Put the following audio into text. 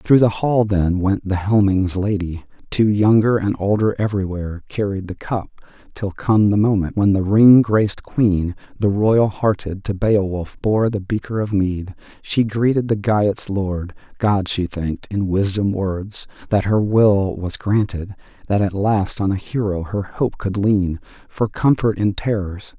Through the hall then went the Helmings' lady, 2 younger and older everywhere, carried the cup, till come the moment when the ring-graced queen, the royal-hearted, to Beowulf bore the beaker of mead. She greeted the Geat's lord, God she thanked in wisdom words, that her will was granted, that at last on a hero her hope could lean, for comfort in terrors.